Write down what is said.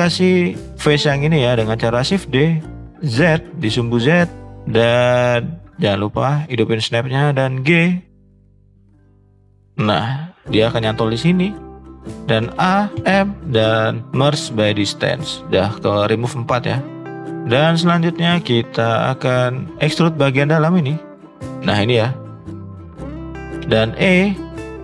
kasih face yang ini ya dengan cara Shift D, Z di sumbu Z, dan jangan lupa hidupin snapnya dan G. Nah, dia akan nyantol di sini. Dan A, M, dan merge by distance. Udah ke remove 4 ya. Dan selanjutnya kita akan extrude bagian dalam ini. Nah ini ya. Dan E